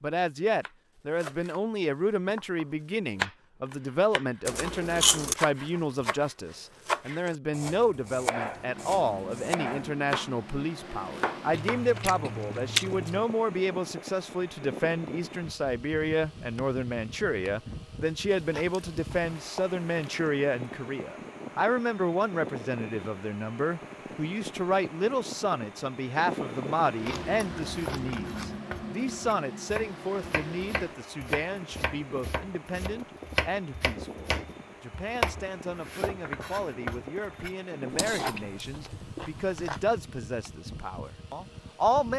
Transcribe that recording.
But as yet, there has been only a rudimentary beginning of the development of international tribunals of justice, and there has been no development at all of any international police power. I deemed it probable that she would no more be able successfully to defend eastern Siberia and northern Manchuria than she had been able to defend southern Manchuria and Korea. I remember one representative of their number who used to write little sonnets on behalf of the Mahdi and the Sudanese. These sonnets setting forth the need that the Sudan should be both independent and peaceful. Japan stands on a footing of equality with European and American nations because it does possess this power. All